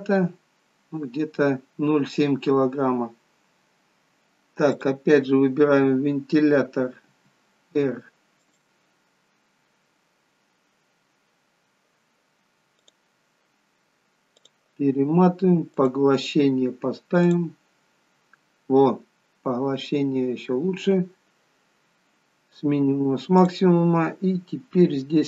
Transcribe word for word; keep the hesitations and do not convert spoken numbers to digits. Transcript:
где-то ноль целых семь десятых килограмма. Так, опять же выбираем вентилятор R. Перематываем, поглощение поставим. Вот, поглощение еще лучше. С минимума, с максимума. И теперь здесь